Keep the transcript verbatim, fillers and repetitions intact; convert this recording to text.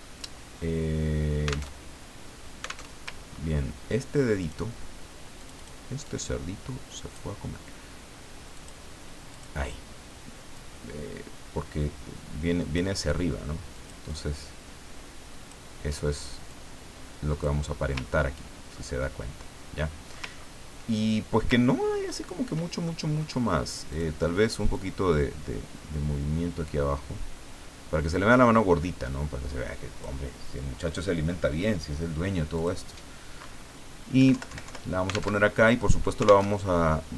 Eh, bien, este dedito, este cerdito se fue a comer. Ahí. Eh, porque viene, viene hacia arriba, ¿no? Entonces, eso es lo que vamos a aparentar aquí, si se da cuenta, ¿ya? Y pues que no hay así como que mucho, mucho, mucho más. Eh, tal vez un poquito de, de, de movimiento aquí abajo, para que se le vea la mano gordita, ¿no? Para que se vea que, hombre, si el muchacho se alimenta bien, si es el dueño de todo esto. Y la vamos a poner acá y por supuesto la vamos a